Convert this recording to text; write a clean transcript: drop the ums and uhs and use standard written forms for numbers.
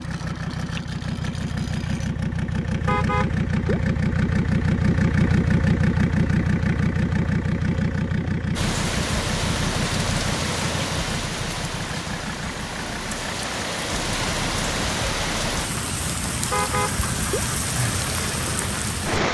(no speech)